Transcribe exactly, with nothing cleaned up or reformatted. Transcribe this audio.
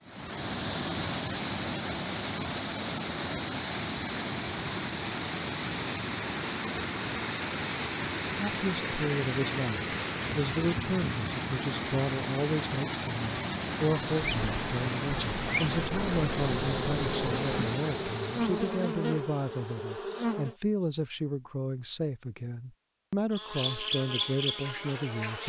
Happiest period of his life is the return visit which his daughter always makes to him for a fortnight during the winter. As the time went on, his mother saw nothing more of Polly. She began to revive a little, and feel as if she were growing safe again. The matter crossed during the greater portion of the year.